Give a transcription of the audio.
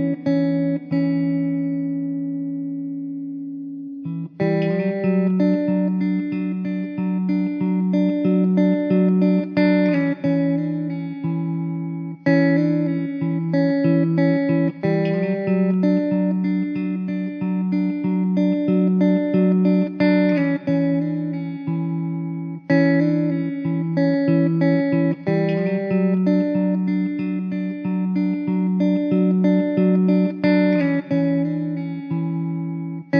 (no speech)